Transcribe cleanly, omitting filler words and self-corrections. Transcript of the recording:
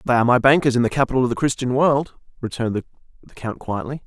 "They are my bankers in the capital of the Christian world," returned the Count quietly.